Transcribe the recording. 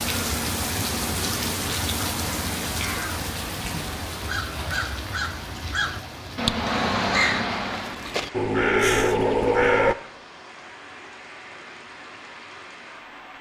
(no speech)